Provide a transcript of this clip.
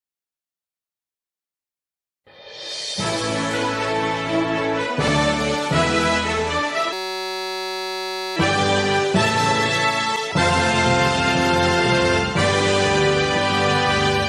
(no speech)